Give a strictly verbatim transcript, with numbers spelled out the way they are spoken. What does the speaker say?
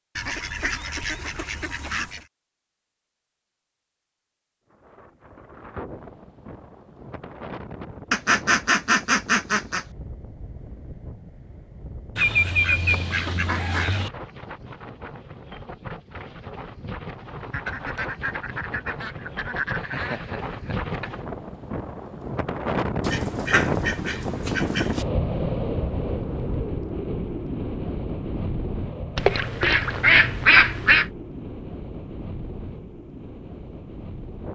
(no speech)